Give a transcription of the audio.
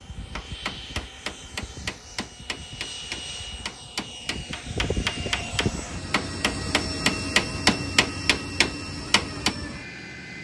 (no speech)